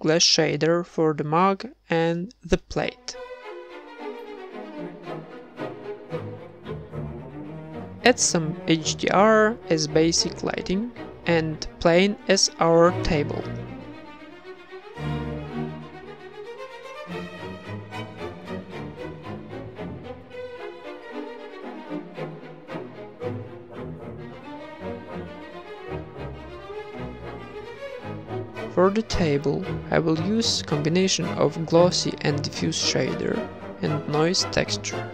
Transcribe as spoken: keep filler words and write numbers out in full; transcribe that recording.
glass shader for the mug and the plate. Add some H D R as basic lighting and plane as our table. For the table, I will use combination of glossy and diffuse shader and noise texture.